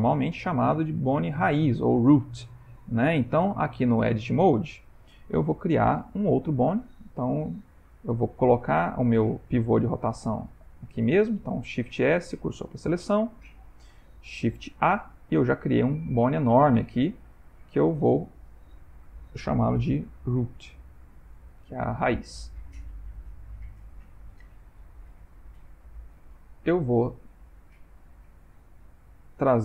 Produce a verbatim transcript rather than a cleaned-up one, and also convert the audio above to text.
normalmente chamado de bone raiz ou root, né? Então, aqui no Edit Mode, eu vou criar um outro bone. Então, eu vou colocar o meu pivô de rotação aqui mesmo. Então, Shift S, cursor para seleção, Shift A, e eu já criei um bone enorme aqui, que eu vou chamá-lo de root, que é a raiz. Eu vou trazer